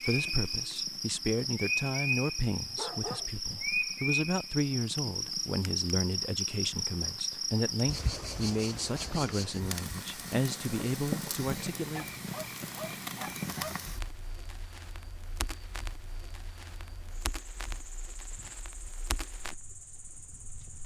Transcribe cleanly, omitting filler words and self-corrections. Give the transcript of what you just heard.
For this purpose, he spared neither time nor pains with his pupil, who was about 3 years old when his learned education commenced, and at length he made such progress in language as to be able to articulate